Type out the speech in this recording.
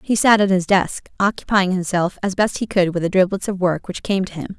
He sat at his desk, occupying himself as best he could with the driblets of work which came to him.